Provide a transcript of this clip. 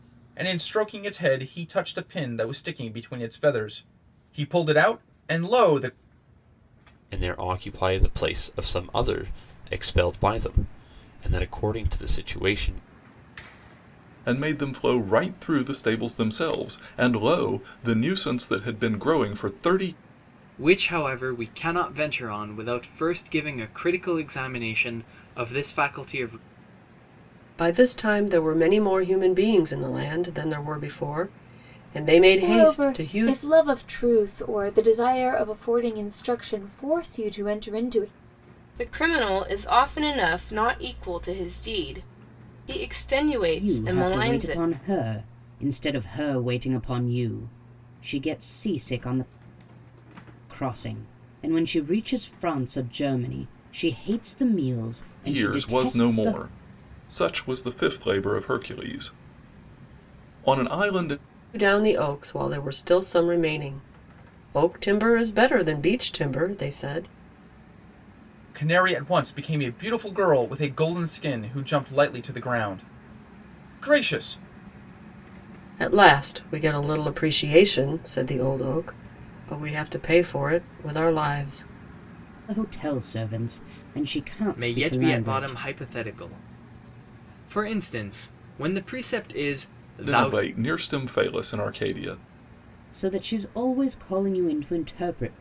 and in stroking its head he touched a pin that was sticking between its feathers. He pulled it out, and lo! And there occupied the place of some other expelled by them, and that according to the situation, and made them flow right through the stables themselves, and lo! the nuisance that had been growing for 30, which however we cannot venture on without first giving a critical examination of this faculty of. By this time there were many more human beings in the land than there were before, and they made haste to hew. If love of truth or the desire of affording instruction force you to enter into it, the criminal is often enough not equal to his deed. He extenuates and maligns it. You have to wait upon her instead of her waiting upon you. She gets seasick on the crossing, and when she reaches France or Germany, she hates the meals, and years was no more. Such was the 5th labor of Hercules. On an island down the oaks while there were still some remaining. Oak timber is better than beech timber, they said. Canary at once became a beautiful girl with a golden skin who jumped lightly to the ground. Gracious! At last we get a little appreciation, said the old oak, but we have to pay for it with our lives. The hotel servants, and she can't may yet be at bottom hypothetical. For instance, when the precept is thou near stem Phalus in Arcadia, so that she's always calling you in to interpret